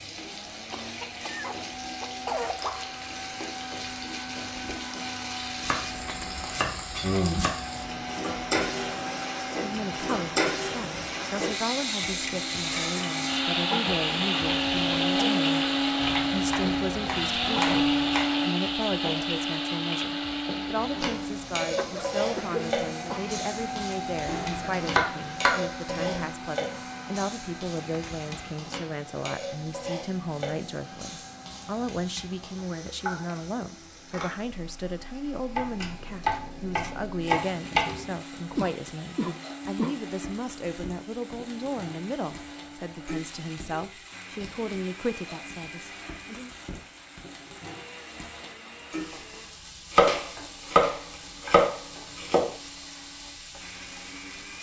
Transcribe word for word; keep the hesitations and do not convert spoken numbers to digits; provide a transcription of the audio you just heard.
Chelsea Garland had this gift from the Holy Land, that every day when he grew from morning to noon, his strength was increased threefold, and then it fell again to its natural measure. But all the prince's guards were so fond of him that they did everything they dared, in spite of the king, to make the time pass pleasantly. And all the people of those lands came to Sir Launcelot, and received him home right joyfully. All at once she became aware that she was not alone, for behind her stood a tiny old woman in a cap, who was as ugly again as herself, and quite as nice. "I believe that this must open that little golden door in the middle," said the prince to himself. She accordingly quitted that service, and in